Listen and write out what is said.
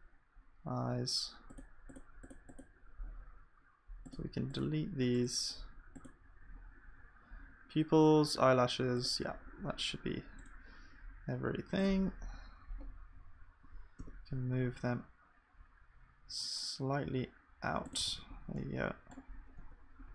eyes. So we can delete these pupils, eyelashes. Yeah, that should be everything. We can move them slightly out. There you go.